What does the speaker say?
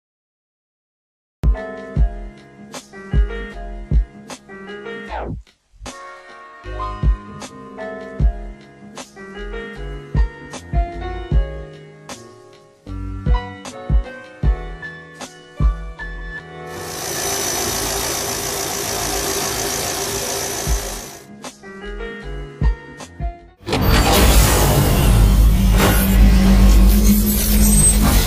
(no speech)